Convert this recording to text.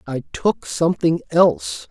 I took something else.